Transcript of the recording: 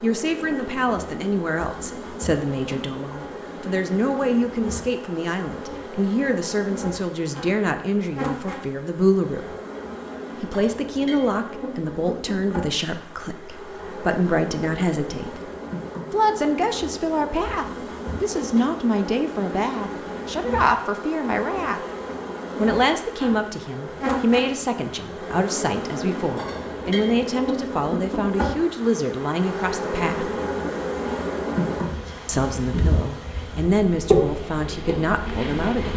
"You're safer in the palace than anywhere else," said the major domo, "for there's no way you can escape from the island, and here the servants and soldiers dare not injure you for fear of the Boolaroo." He placed the key in the lock, and the bolt turned with a sharp click. Button-Bright did not hesitate. "Floods and gushes fill our path. This is not my day for a bath. Shut it off for fear of my wrath." When at last they came up to him, he made a second jump, out of sight as before, and when they attempted to follow, they found a huge lizard lying across the path, themselves in the pillow, and then Mr. Wolf found he could not pull them out of it.